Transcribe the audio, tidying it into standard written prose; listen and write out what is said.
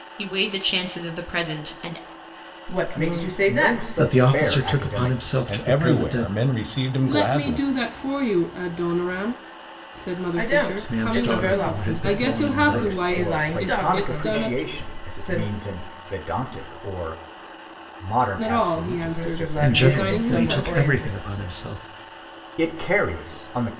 He weighed the chances of the present and... What makes you say that? That the officer took upon himself to prepare the dead. Men received him gladly. Let me do that for you, Adoniram, said Mother Fisher. I guess you'll have to, wife. It gets done. It means in Vedanta or modern absolute. In general, he took everything upon himself. It carries on the